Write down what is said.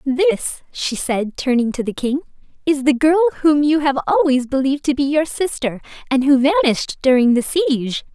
"This," she said, turning to the king, "is the girl whom you have always believed to be your sister and who vanished during the siege."